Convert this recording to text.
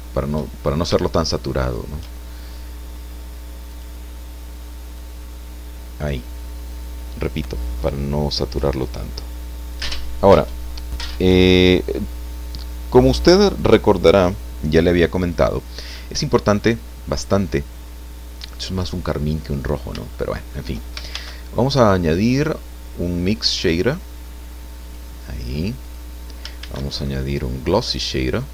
para no hacerlo tan saturado, ¿no? Ahí, repito, para no saturarlo tanto. Ahora, como usted recordará, ya le había comentado, es importante bastante. Esto es más un carmín que un rojo, ¿no? Pero bueno, en fin. Vamos a añadir un mix shader. Ahí. Vamos a añadir un glossy shader.